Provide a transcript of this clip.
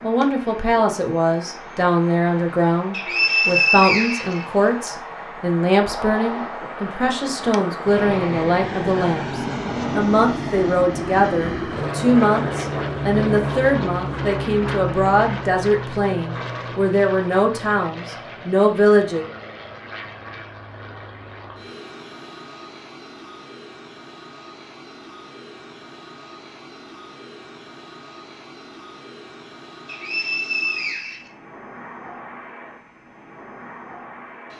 A wonderful palace it was, down there underground, with fountains and courts, and lamps burning, and precious stones glittering in the light of the lamps. A month they rode together, 2 months, and in the 3rd month they came to a broad desert plain, where there were no towns, no villages.